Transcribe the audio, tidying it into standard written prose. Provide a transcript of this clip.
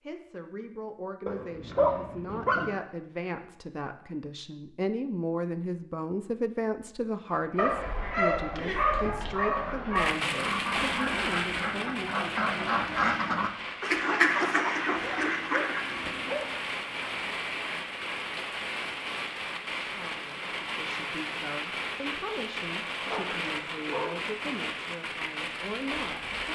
His cerebral organization has not yet advanced to that condition any more than his bones have advanced to the hardness, rigidness, and strength of manhood. Punishment should be as real as it can or not.